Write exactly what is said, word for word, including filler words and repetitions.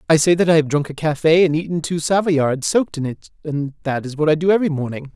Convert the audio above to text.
I say that I have drunk a café and eaten two Savoyards soaked in it, and that is what I do every morning.